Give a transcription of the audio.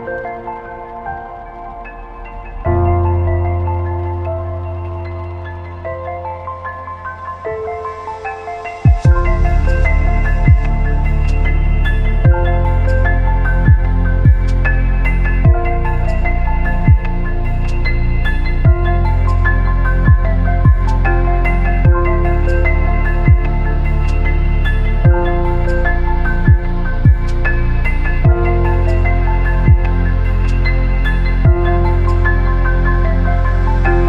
(no speech)